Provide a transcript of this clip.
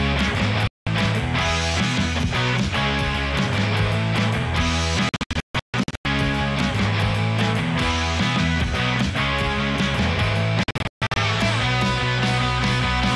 (no speech)